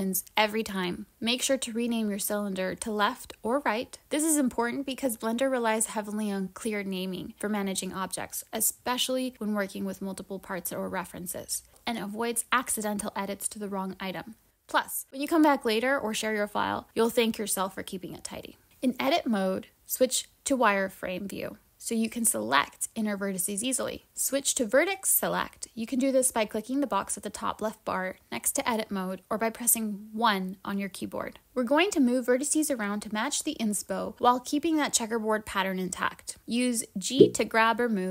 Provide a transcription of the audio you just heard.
every time. Make sure to rename your cylinder to left or right. This is important because Blender relies heavily on clear naming for managing objects, especially when working with multiple parts or references, and avoids accidental edits to the wrong item. Plus, when you come back later or share your file, you'll thank yourself for keeping it tidy. In edit mode, switch to wireframe view so you can select inner vertices easily. Switch to vertex select. You can do this by clicking the box at the top left bar next to edit mode or by pressing 1 on your keyboard. We're going to move vertices around to match the inspo while keeping that checkerboard pattern intact. Use G to grab or move